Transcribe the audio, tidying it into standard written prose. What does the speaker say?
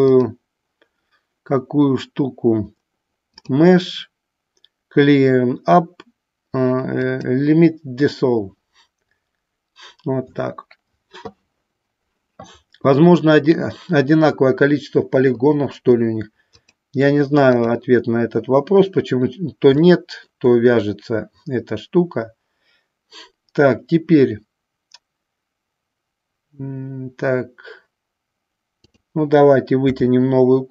какую штуку? Mesh, Clearing Up, Limit Dissolve. Вот так. Возможно, одинаковое количество полигонов, что ли, у них. Я не знаю ответ на этот вопрос, почему то нет, то вяжется эта штука. Так, теперь. Так. Ну, давайте вытянем новую